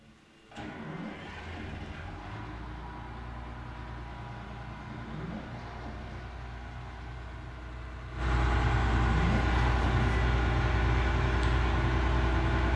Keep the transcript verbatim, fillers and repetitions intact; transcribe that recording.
(no speech)